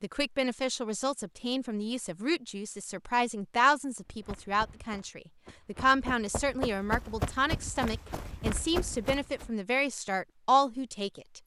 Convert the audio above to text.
The quick beneficial results obtained from the use of root juice is surprising thousands of people throughout the country. The compound is certainly a remarkable tonic stomach and seems to benefit from the very start all who take it.